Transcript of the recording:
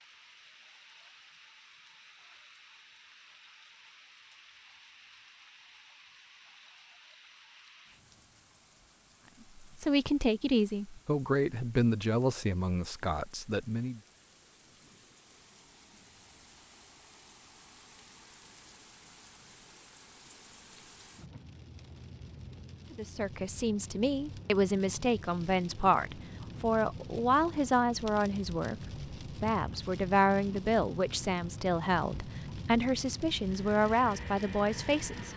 So we can take it easy. So great had been the jealousy among the Scots that many The circus seems to me it was a mistake on Ben's part, for while his eyes were on his work, Babs were devouring the bill which Sam still held, and her suspicions were aroused by the boys' faces.